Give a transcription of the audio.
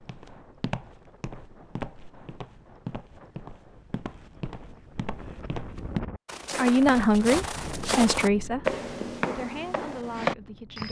Are you not hungry? asked Teresa, with her hand on the latch of the kitchen door.